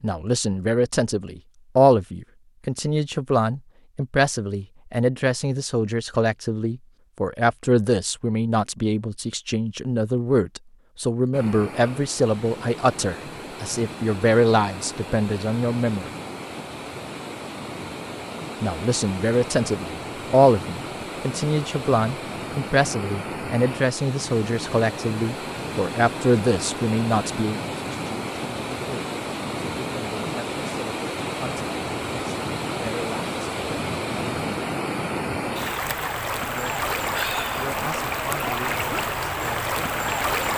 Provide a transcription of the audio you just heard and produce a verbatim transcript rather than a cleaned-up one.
Now listen very attentively, all of you," continued Chauvelin impressively and addressing the soldiers collectively, "for after this we may not be able to exchange another word. So remember every syllable I utter, as if your very lives depended on your memory. Now listen very attentively, all of you," continued Chauvelin impressively and addressing the soldiers collectively, "for after this we may not be able to